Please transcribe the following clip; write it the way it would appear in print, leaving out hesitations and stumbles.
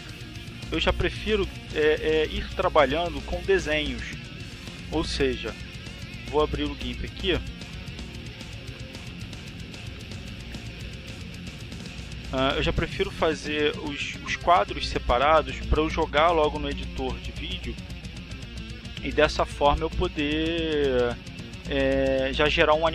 eu já prefiro ir trabalhando com desenhos. Ou seja, vou abrir o GIMP aqui. Eu já prefiro fazer os quadros separados para eu jogar logo no editor de vídeo e dessa forma eu poder já gerar um